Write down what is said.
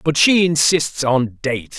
but she insists on date.